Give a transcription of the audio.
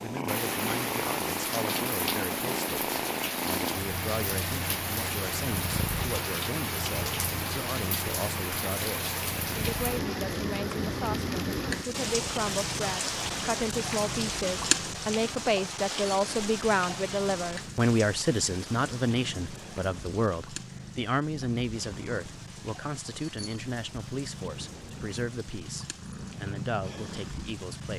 in a way of reminding the audience follows yours very closely. And if you withdraw your attention from what you are saying to what you are going to say, your audience will also withdraw theirs. The gravy that remains in the saucepan, put a big crumb of bread, cut into small pieces, and make a paste that will also be ground with the liver. When we are citizens not of a nation, but of the world, the armies and navies of the earth will constitute an international police force to preserve the peace, and the dove will take the eagle's place.